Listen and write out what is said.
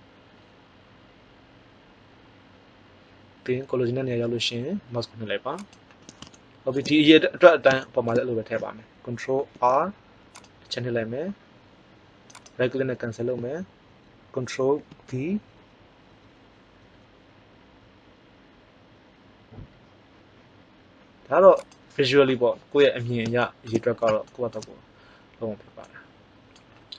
ပြီးရင် collision နဲ့နေရာရောက်လို့ရှိရင် mouse ကိုနှိပ်လိုက်ပါဟုတ်ပြီဒီအရေးအတွက်အတိုင်းပုံမှန်လည်းအဲ့လိုပဲထည့်ပါမယ် control R ချက်နှိပ်လိုက်မယ် right click နဲ့ cancel လုပ်မယ် control Vဒါတော့ visually ပေါ့ကိုယ့်ရဲ့အမြင်အရအရေးအတွက်ကတော့ကိုယ့်ဘာတော့လုပ်အောင်ဖြစ်ပါတယ်